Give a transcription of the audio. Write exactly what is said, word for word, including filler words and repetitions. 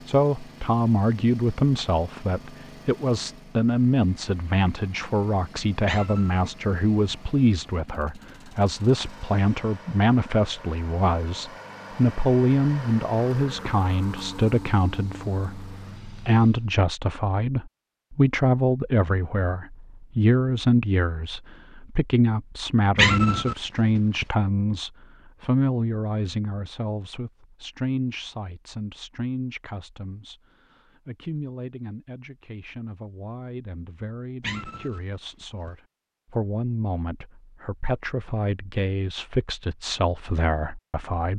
So Tom argued with himself that it was an immense advantage for Roxy to have a master who was pleased with her, as this planter manifestly was. Napoleon and all his kind stood accounted for, and justified. We traveled everywhere, years and years, picking up smatterings of strange tongues, familiarizing ourselves with strange sights and strange customs, accumulating an education of a wide and varied and curious sort. For one moment her petrified gaze fixed itself there, petrified.